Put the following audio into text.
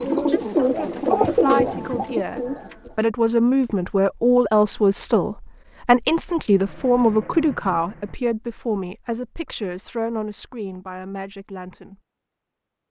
Just thought of a fly tickled ear, but it was a movement where all else was still, and instantly the form of a kudu cow appeared before me as a picture is thrown on a screen by a magic lantern.